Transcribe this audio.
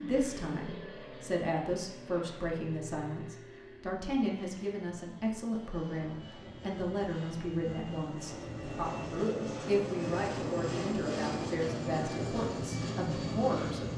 "This time," said Athos, first breaking the silence, "D'Artagnan has given us an excellent program, and the letter must be written at once." "If we write to Lord Winter about affairs of vast importance, of the horrors of